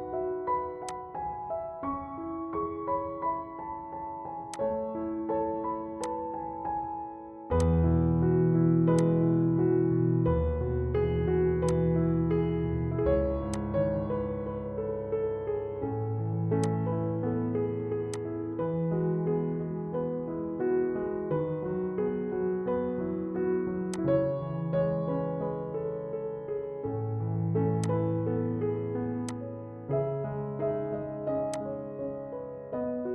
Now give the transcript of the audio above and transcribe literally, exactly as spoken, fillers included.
(no speech)